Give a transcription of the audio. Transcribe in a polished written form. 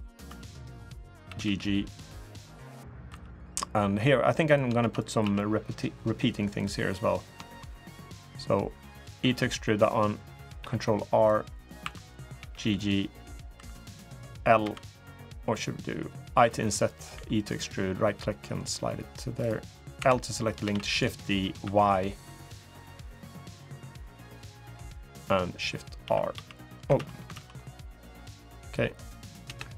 GG. And here, I think I'm going to put some repeating things here as well. So E to extrude that one, Control R, GG, L, or should we do I to inset, E to extrude, right click and slide it to there, L to select the link, Shift D, Y, and Shift R. Oh, okay.